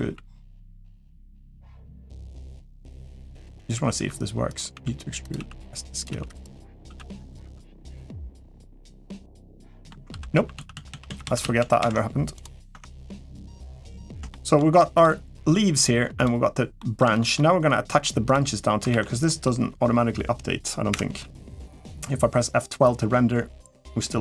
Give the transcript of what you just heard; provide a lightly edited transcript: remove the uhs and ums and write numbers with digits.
Good. You just want to see if this works. Need to extrude as the scale. Nope. Let's forget that ever happened. So we've got our leaves here and we've got the branch. Now we're going to attach the branches down to here because this doesn't automatically update, I don't think. If I press F12 to render, we still